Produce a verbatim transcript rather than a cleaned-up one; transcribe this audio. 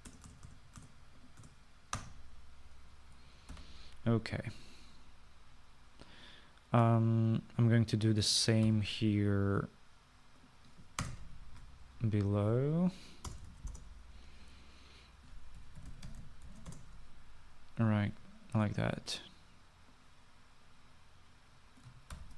Okay. Um, I'm going to do the same here below. All right, like that.